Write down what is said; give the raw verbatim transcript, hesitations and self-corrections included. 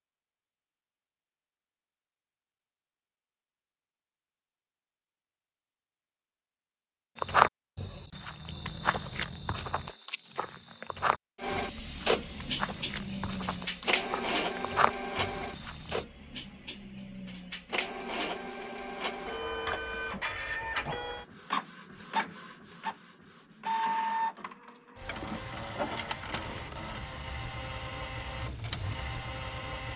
(no speech)